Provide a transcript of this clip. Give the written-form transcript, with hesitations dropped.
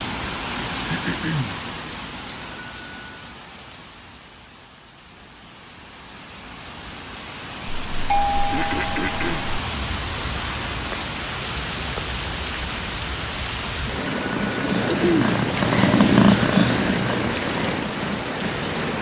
(no speech)